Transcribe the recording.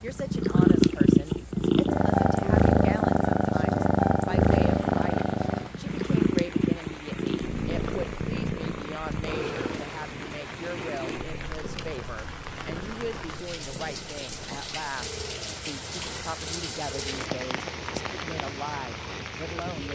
You're such an honest person. It's pleasant to have you gallant sometimes, by way of writing. She became great again immediately. It would please me beyond measure to have you make your will in his favor, and you would be doing the right thing at last. See, keeping property together these days just ain't alive, let alone